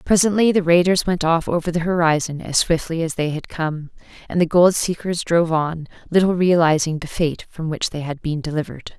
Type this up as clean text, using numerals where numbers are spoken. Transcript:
Presently the raiders went off over the horizon as swiftly as they had come, and the gold seekers drove on, little realizing the fate from which they had been delivered.